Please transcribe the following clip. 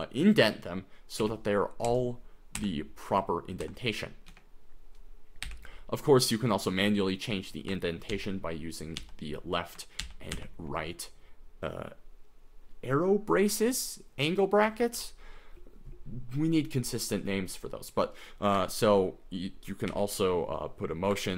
indent them so that they're all the proper indentation. Of course, you can also manually change the indentation by using the left and right arrow braces, angle brackets. We need consistent names for those, but so you can also put a motion